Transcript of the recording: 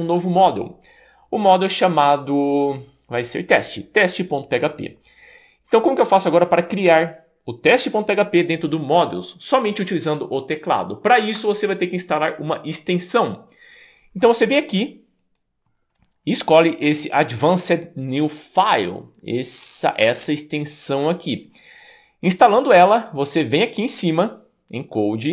um novo módulo. O módulo chamado, vai ser teste.php. Então, como que eu faço agora para criar o teste.php dentro do Modules, somente utilizando o teclado? Para isso, você vai ter que instalar uma extensão. Então, você vem aqui e escolhe esse Advanced New File, essa extensão aqui. Instalando ela, você vem aqui em cima, em Code,